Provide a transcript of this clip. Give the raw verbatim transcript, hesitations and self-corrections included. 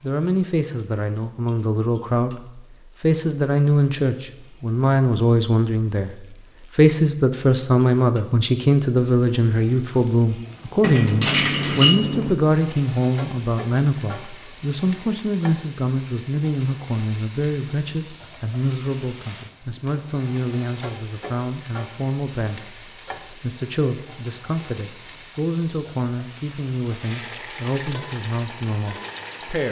There are many faces that I know among the little crowd, faces that I knew in church, when mine was always wandering there, faces that first saw my mother when she came to the village in her youthful bloom. Accordingly, when Mister Peggotty came home about nine o'clock, this unfortunate Missus Gummidge was knitting in her corner in a very wretched and miserable temper. Miss Murdstone merely answered with a frown and a formal bend. Mister Chillip, discomfited, rose into a corner, keeping me within, and opened his mouth no more.